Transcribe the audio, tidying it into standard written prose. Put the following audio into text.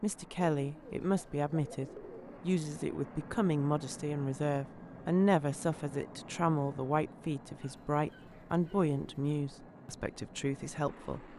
Mr. Kelly, it must be admitted, uses it with becoming modesty and reserve, and never suffers it to trammel the white feet of his bright and buoyant muse. Aspect of truth is helpful,